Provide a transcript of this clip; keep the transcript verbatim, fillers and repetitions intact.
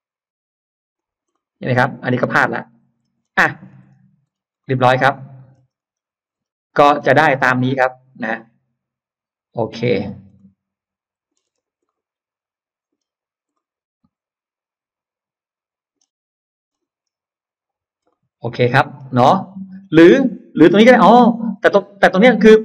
เห็นไหมครับอันนี้ก็พลาดละอ่ะเรียบร้อยครับก็จะได้ตามนี้ครับนะโอเคโอเคครับเนาะหรือหรือตรงนี้ก็ได้อ๋อแต่ตรงแต่ตรงนี้คือ